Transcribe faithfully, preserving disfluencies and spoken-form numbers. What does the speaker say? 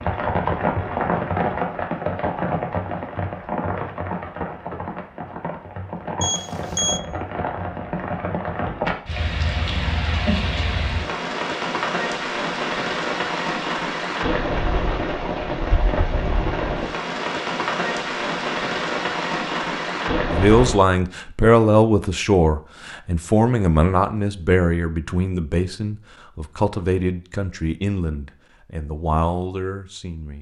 Hills lying parallel with the shore and forming a monotonous barrier between the basin of cultivated country inland and the wilder scenery.